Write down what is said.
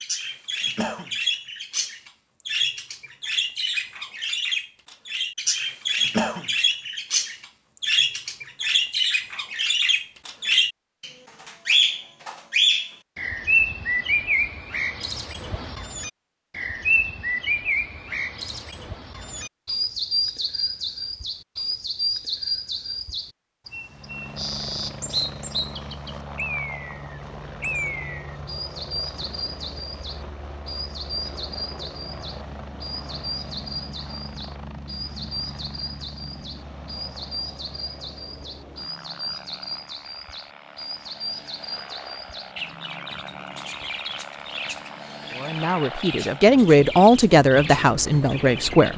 Now repeated of getting rid altogether of the house in Belgrave Square.